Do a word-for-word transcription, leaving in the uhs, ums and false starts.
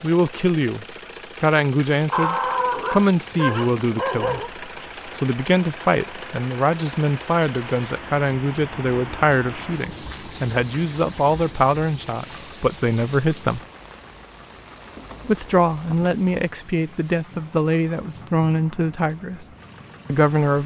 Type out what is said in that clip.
We will kill you. Kara and Guja answered. Come and see who will do the killing. So they began to fight, and the Raja's men fired their guns at Kara and Guja till they were tired of shooting, and had used up all their powder and shot, but they never hit them. Withdraw, and let me expiate the death of the lady that was thrown into the Tigris. The governor of